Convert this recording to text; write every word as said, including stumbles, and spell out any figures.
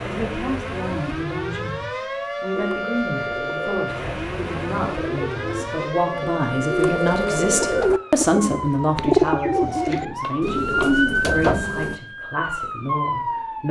We passed the line of the dungeon. We read the agreement. Followed it. We did not leave us, but walked by as if we had not existed. The sunset in the lofty towers and steeples of ancient, great sight of classic lore.